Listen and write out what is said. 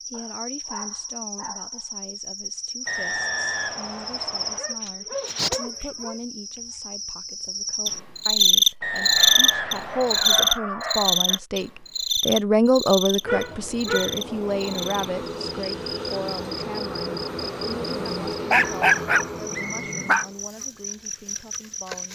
He had already found a stone about the size of his 2 fists, and another slightly smaller, and had put one in each of the side pockets of the coat. Chinese, and each had holed his opponent's ball by mistake. They had wrangled over the correct procedure if you lay in a rabbit, scrape, or on the tram line, and there was a mushroom on one of the green between Puffin's ball and